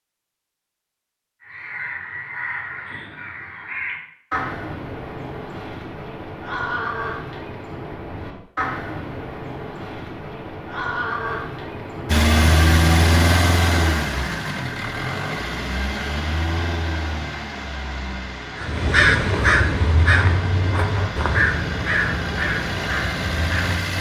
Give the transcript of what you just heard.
(no speech)